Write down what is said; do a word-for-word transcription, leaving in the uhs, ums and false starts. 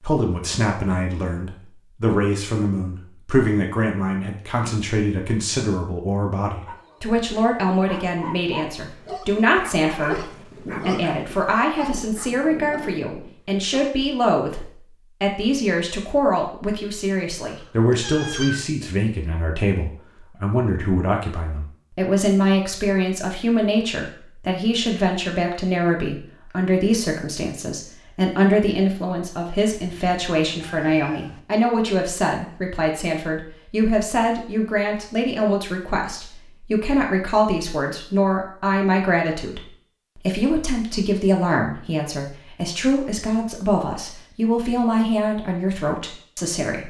told him what Snap and I had learned, the rays from the moon, proving that Grantline had concentrated a considerable ore body. To which Lord Elmwood again made answer, "Do not, Sanford," and added, "For I have a sincere regard for you, and should be loath at these years to quarrel with you seriously." There were still three seats vacant at our table. I wondered who would occupy them. It was in my experience of human nature that he should venture back to Narrabee under these circumstances, and under the influence of his infatuation for Naomi. "I know what you have said," replied Sanford. "You have said you grant Lady Elmwood's request. You cannot recall these words, nor I my gratitude." "If you attempt to give the alarm," he answered, "as true as God's above us, you will feel my hand on your throat, Cessary."